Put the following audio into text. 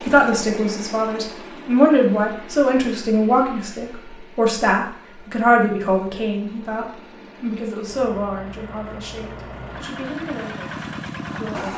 He thought the stick was his father's, and wondered why so interesting a walking stick, or staff, it could hardly be called a cane, he thought, because it was so large and oddly shaped, should be hidden away there.